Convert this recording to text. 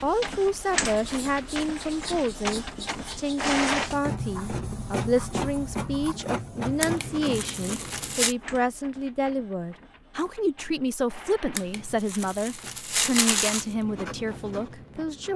All through supper he had been composing, tinkling repartee, a blistering speech of denunciation to be presently delivered. "How can you treat me so flippantly?" said his mother, turning again to him with a tearful look. "'Tis